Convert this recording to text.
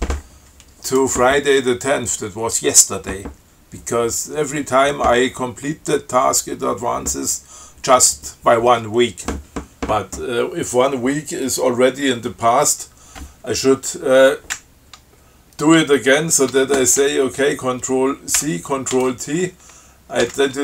to Friday the 10th, that was yesterday, because every time I complete the task it advances just by 1 week. But if 1 week is already in the past, I should do it again, so that I say okay, Control C, Control T, I